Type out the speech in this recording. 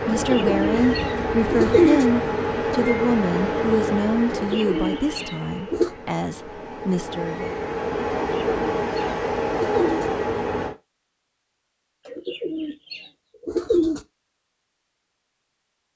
Mr. Warren, refer him to the woman who is known to you by this time as Mr.